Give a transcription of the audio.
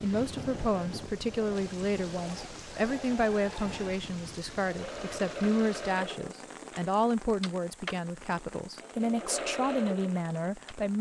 In most of her poems, particularly the later ones, everything by way of punctuation was discarded, except numerous dashes, and all important words began with capitals. In an extraordinary manner, by